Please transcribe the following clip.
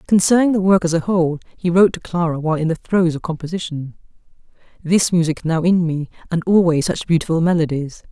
Concerning the work as a whole, he wrote to Clara while in the throes of composition. "This music now in me, and always such beautiful melodies.